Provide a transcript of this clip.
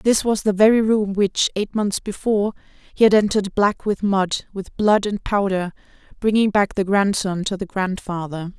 This was the very room which, 8 months before, he had entered black with mud, with blood and powder, bringing back the grandson to the grandfather.